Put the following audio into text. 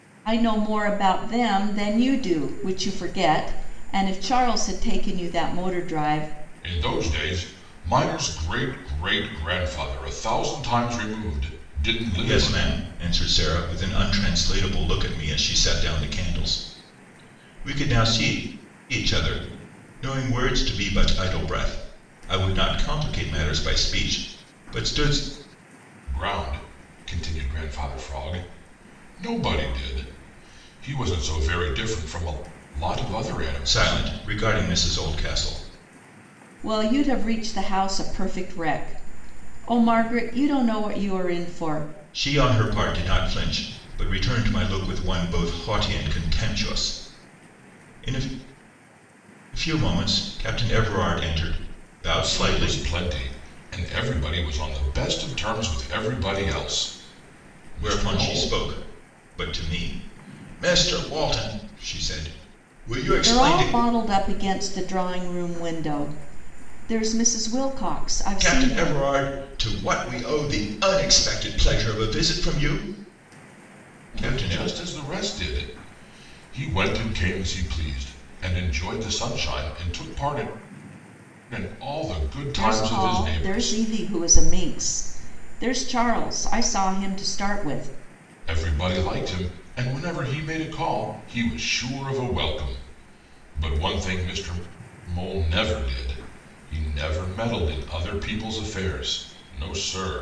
I know more about them than you do, which you forget, and if Charles had taken you that motor drive... In those days, Miner's great-great-grandfather, 1,000 times removed, didn't live... Yes, ma'am, answered Sarah, with an untranslatable look at me as she set down the candles. We could now see each other, knowing words to be but idle breath. I would not complicate matters by speech, but stood ground, continued Grandfather Frog. Nobody did. He wasn't so very different from a lot of other animals. Silent, regarding Mrs. Oldcastle. Well, you'd have reached the house a perfect wreck. Oh, Margaret, you don't know what you are in for. She on her part did not flinch, but returned my look with one both haughty and contemptuous. In a few moments, Captain Everard entered, bowed slightly. It was plenty, and everybody was on the best of terms with everybody else. Whereupon she spoke, but to me. Mr. Walton, she said, will you explain... They're all bottled up against the drawing-room window. There's Mrs. Wilcox. I've seen her. Captain Everard, to what we owe the unexpected pleasure of a visit from you? Captain, just as the rest did. He went and came as he pleased, and enjoyed the sunshine, and took part in all the good times of his neighbors. There's Evie, who is a minx. There's Charles. I saw him to start with. Everybody liked him, and whenever he made a call, he was sure of a welcome. But one thing Mr. Mole never did. He never meddled in other people's affairs. No, sir.